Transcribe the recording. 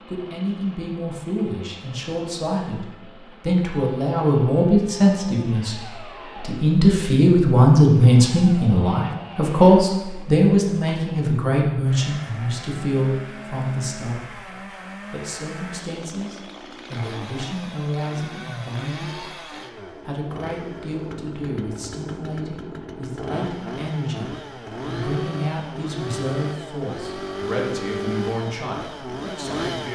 Could anything be more foolish and short-sighted than to allow a morbid sensitiveness to interfere with one's advancement in life? Of course, there was the making of a great merchant who used to feel from the start that circumstances and the ambition arising in mind had a great deal to do with stimulating with great energy and bringing out his reserve force. Heredity of the newborn child.